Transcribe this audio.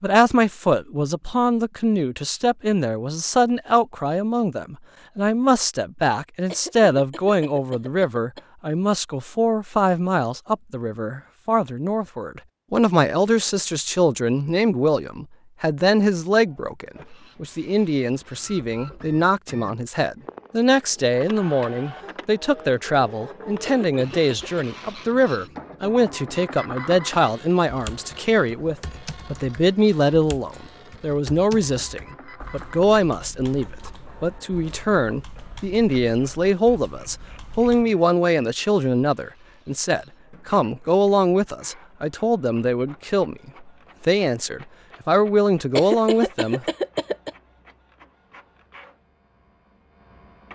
But as my foot was upon the canoe to step in, there was a sudden outcry among them, and I must step back, and instead of going over the river, I must go 4 or 5 miles up the river, farther northward. One of my elder sister's children, named William, had then his leg broken, which the Indians perceiving, they knocked him on his head. The next day in the morning, they took their travel, intending a day's journey up the river. I went to take up my dead child in my arms to carry it with me, but they bid me let it alone. There was no resisting, but go I must and leave it. But to return, the Indians laid hold of us, pulling me one way and the children another, and said, "Come, go along with us." I told them they would kill me. They answered, if I were willing to go along with them,